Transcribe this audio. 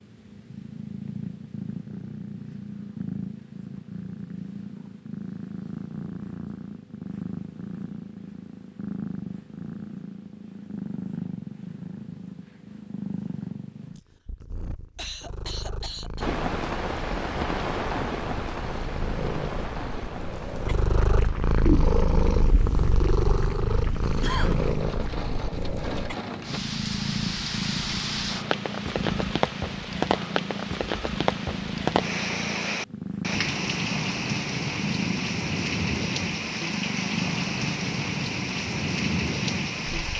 (no speech)